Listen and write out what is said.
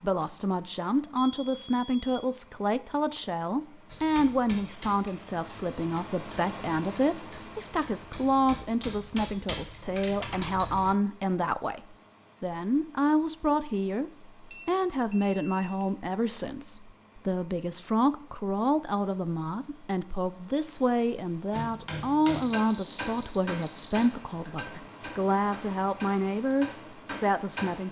Belostoma jumped onto the snapping turtle's clay-colored shell, and when he found himself slipping off the back end of it, he stuck his claws into the snapping turtle's tail and held on in that way. Then I was brought here, and have made it my home ever since. The biggest frog crawled out of the mud and poked this way and that all around the spot where he had spent the cold weather. "It's glad to help my neighbors," said the snapping